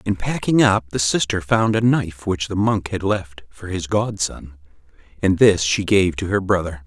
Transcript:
In packing up, the sister found a knife which the monk had left for his godson, and this she gave to her brother.